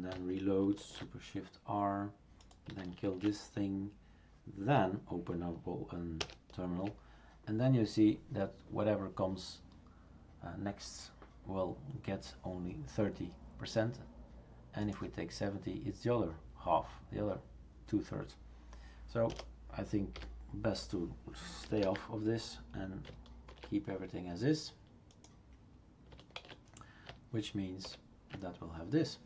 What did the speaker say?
then reload, Super Shift R, then kill this thing, then open up a terminal, and then you see that whatever comes next will get only 30%, and if we take 70, it's the other half, the other 2/3. So I think best to stay off of this and keep everything as is, which means that we'll have this.